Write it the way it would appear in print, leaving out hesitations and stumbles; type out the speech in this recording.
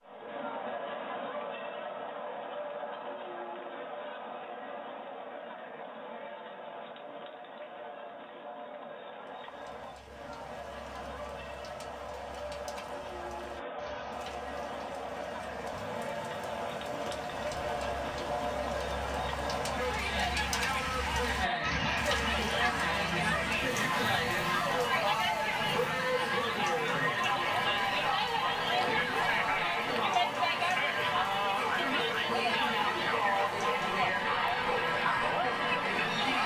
(no speech)